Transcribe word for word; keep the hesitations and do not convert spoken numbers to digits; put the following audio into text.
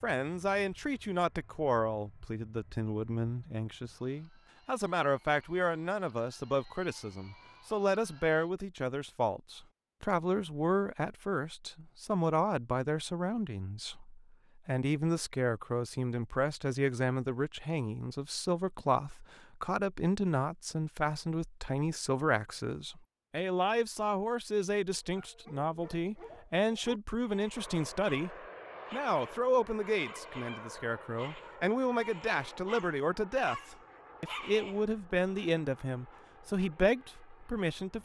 "Friends, I entreat you not to quarrel," pleaded the Tin Woodman anxiously. "As a matter of fact, we are none of us above criticism, so let us bear with each other's faults." Travelers were, at first, somewhat awed by their surroundings, and even the Scarecrow seemed impressed as he examined the rich hangings of silver cloth, caught up into knots and fastened with tiny silver axes. "A live sawhorse is a distinct novelty, and should prove an interesting study." "Now, throw open the gates," commanded the Scarecrow, "and we will make a dash to liberty or to death." If it would have been the end of him, so he begged permission to